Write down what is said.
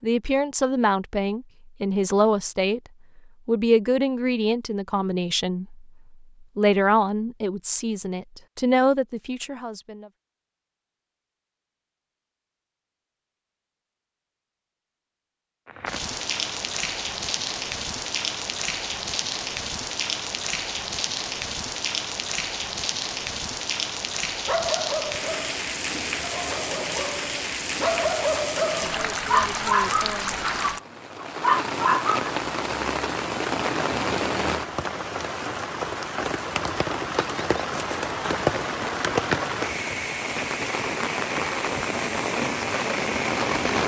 The appearance of the mountebank, in his low estate, would be a good ingredient in the combination. Later on, it would season it. To know that the future husband of